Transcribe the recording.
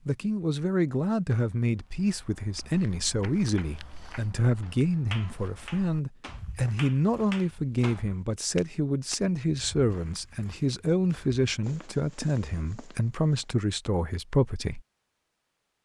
The king was very glad to have made peace with his enemy so easily, and to have gained him for a friend, and he not only forgave him, but said he would send his servants and his own physician to attend him, and promised to restore his property.